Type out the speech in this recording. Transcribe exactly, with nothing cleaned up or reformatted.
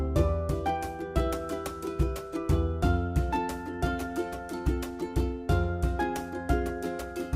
(no speech)